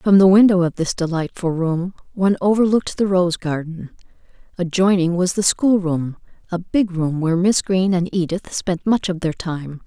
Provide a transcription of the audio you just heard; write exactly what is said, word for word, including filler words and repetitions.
From the window of this delightful room, one overlooked the rose garden. Adjoining was the schoolroom, a big room where Miss Green and Edith spent much of their time.